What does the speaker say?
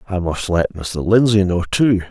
And we're selecting this the Lindsay No 2.